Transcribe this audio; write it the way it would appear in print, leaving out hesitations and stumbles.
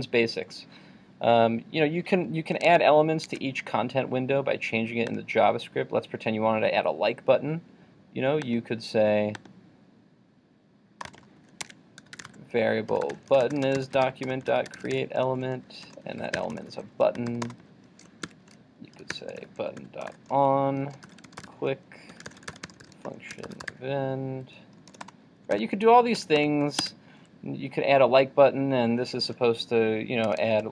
Basics. You can add elements to each content window by changing it in the JavaScript. Let's pretend you wanted to add a like button. You could say variable button is document.createElement, and that element is a button. You could say button.on click function event. Right? You could do all these things. You could add a like button, and this is supposed to, add